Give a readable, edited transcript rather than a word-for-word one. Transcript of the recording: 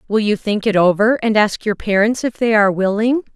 Will you think it over and ask your parents if they are willing?